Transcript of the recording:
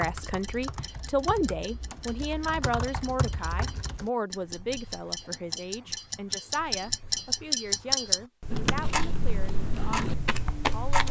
grass country, till one day, when he and my brothers Mordecai, Mord was a big fella for his age, and Josiah, a few years younger, was out in the clearing with the oxen, hauling